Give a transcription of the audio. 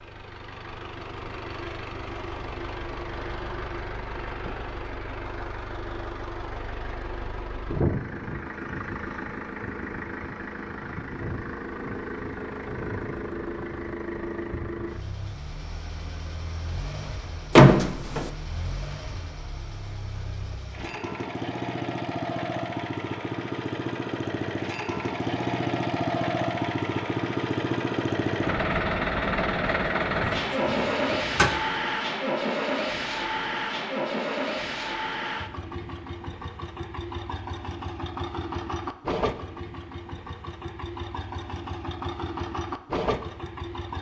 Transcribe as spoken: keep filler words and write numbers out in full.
(no speech)